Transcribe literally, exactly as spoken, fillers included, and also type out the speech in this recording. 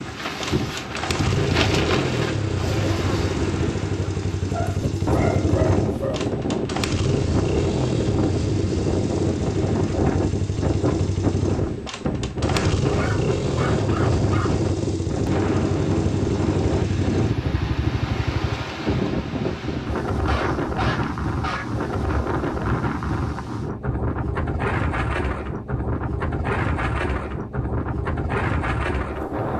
(no speech)